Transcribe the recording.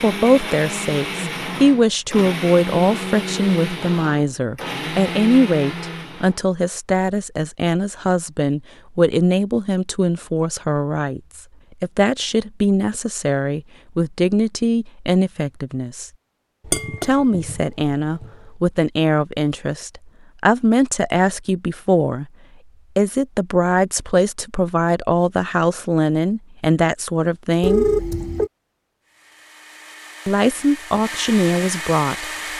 For both their sakes, he wished to avoid all friction with the miser, at any rate, until his status as Anna's husband would enable him to enforce her rights, if that should be necessary, with dignity and effectiveness. "Tell me," said Anna, with an air of interest. "I've meant to ask you before. Is it the bride's place to provide all the house linen and that sort of thing?" The licensed auctioneer was brought,